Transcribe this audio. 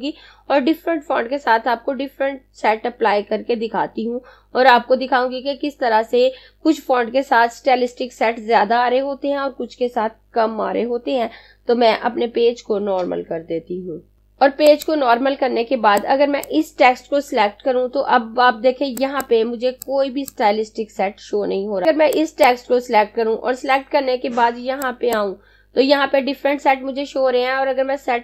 और different font के साथ आपको डिफरेंट सेट अप्लाई करके दिखाती हूँ और आपको दिखाऊंगी कि किस तरह से कुछ फॉन्ट के साथ स्टाइलिस्टिक सेट ज्यादा आ रहे होते हैं और कुछ के साथ कम आ रहे होते हैं। तो मैं अपने पेज को नॉर्मल कर देती हूँ और पेज को नॉर्मल करने के बाद अगर मैं इस टेक्स्ट को सिलेक्ट करूं तो अब आप देखें यहाँ पे मुझे कोई भी स्टाइलिस्टिक सेट शो नहीं हो रहा। अगर मैं इस टेक्स्ट को सिलेक्ट करूं और सिलेक्ट करने के बाद यहाँ पे आऊं तो यहाँ पे डिफरेंट सेट मुझे शो हो रहे हैं और अगर मैं सेट